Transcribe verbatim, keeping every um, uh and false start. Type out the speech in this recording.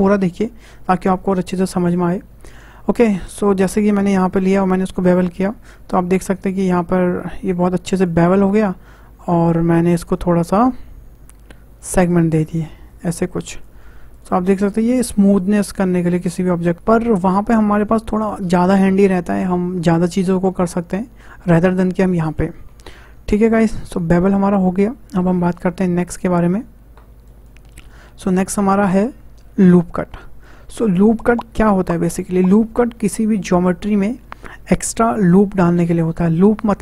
पूरा देखिए ताकि आपको और अच्छे से समझ में आए। ओके सो जैसे कि मैंने यहाँ पे लिया और मैंने इसको बेवल किया तो आप देख सकते हैं कि यहाँ पर ये बहुत अच्छे से बेवल हो गया और मैंने इसको थोड़ा सा सेगमेंट दे दिए ऐसे कुछ। तो आप देख सकते हैं ये स्मूथनेस करने के लिए किसी भी ऑब्जेक्ट पर, वहाँ पे हमारे पास थोड़ा ज़्यादा हैंडी रहता है, हम ज़्यादा चीज़ों को कर सकते हैं रेदर देन कि हम यहाँ पे। ठीक है गाइस, सो बेवल हमारा हो गया। अब हम बात करते हैं नेक्स्ट के बारे में। सो so, नेक्स्ट हमारा है लूप कट। सो लूप कट क्या होता है बेसिकली? लूप कट किसी भी ज्योमेट्री में एक्स्ट्रा लूप डालने के लिए होता है। लूप मतलब